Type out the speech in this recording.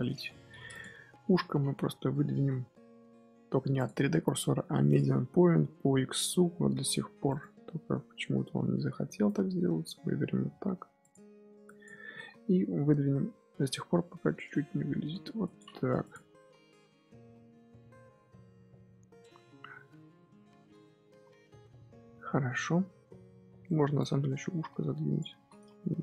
палить. Ушко мы просто выдвинем, только не от 3D курсора, а median point по X. Вот до сих пор только почему-то он не захотел так сделать. Выберем вот так. И выдвинем до тех пор, пока чуть-чуть не вылезет. Вот так. Хорошо. Можно на самом деле еще ушко задвинуть.